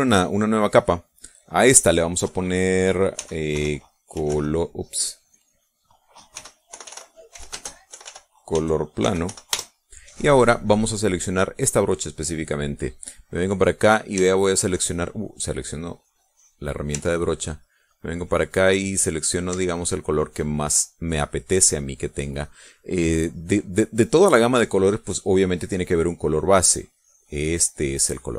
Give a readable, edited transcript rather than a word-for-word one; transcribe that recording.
una nueva capa. A esta le vamos a poner color plano. Y ahora vamos a seleccionar esta brocha específicamente. Me vengo para acá y voy a seleccionar, selecciono la herramienta de brocha. Me vengo para acá y selecciono, digamos, el color que más me apetece a mí que tenga. De toda la gama de colores, pues obviamente tiene que haber un color base. Este es el color